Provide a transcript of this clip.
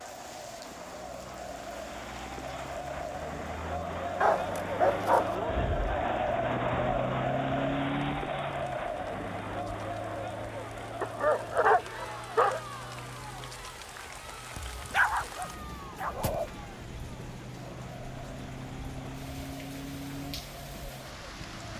(no speech)